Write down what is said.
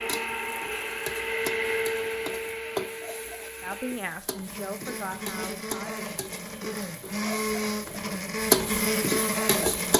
Now being asked, and Joe forgot how to